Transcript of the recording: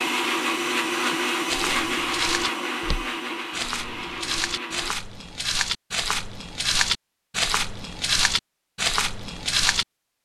(no speech)